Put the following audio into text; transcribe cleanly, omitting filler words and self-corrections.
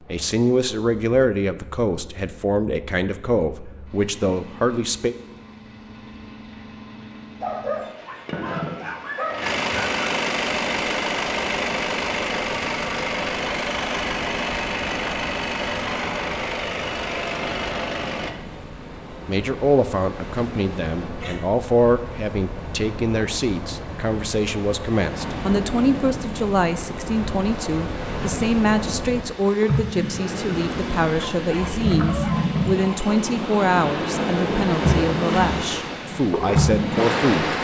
A sinuous irregularity of the coast had formed a kind of cove, which, though hardly spacious, Major Oliphant accompanied them, and all four having taken their seats, conversation was commenced. On the 21st of July, 1622, the same magistrates ordered the gypsies to leave the parish of Azines within 24 hours, under penalty of the lash. Foo, I said, poor Foo.